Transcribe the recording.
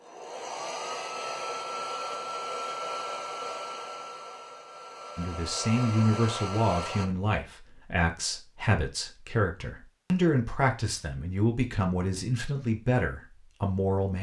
Under this same universal law of human life, acts, habits, character. Ponder and practice them, and you will become what is infinitely better, a moral man.